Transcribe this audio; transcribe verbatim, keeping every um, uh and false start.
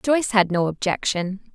Joyce had no objection.